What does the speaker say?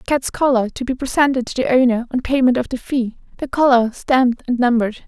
cat's collar to be presented to the owner on payment of the fee. The collar stamped and numbered